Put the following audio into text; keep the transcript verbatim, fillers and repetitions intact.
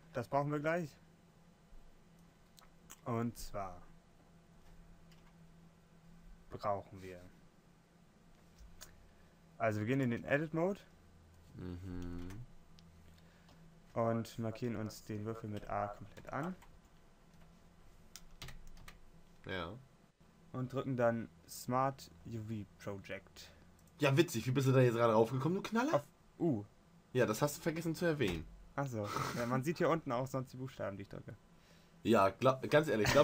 Das brauchen wir gleich. Und zwar brauchen wir... Also wir gehen in den Edit-Mode. Mhm. Und markieren uns den Würfel mit A komplett an. Ja. Und drücken dann Smart U V Project. Ja, witzig. Wie bist du da jetzt gerade raufgekommen, du Knaller? Auf U. Ja, das hast du vergessen zu erwähnen. Achso. Ja, man sieht hier unten auch sonst die Buchstaben, die ich drücke. Ja, glaub, ganz ehrlich, glaub